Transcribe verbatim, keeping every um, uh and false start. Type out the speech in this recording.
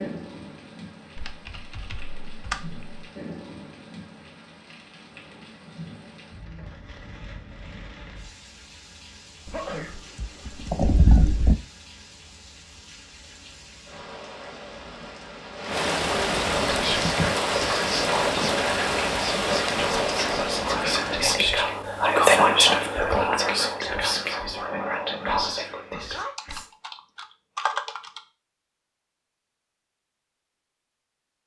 (no speech)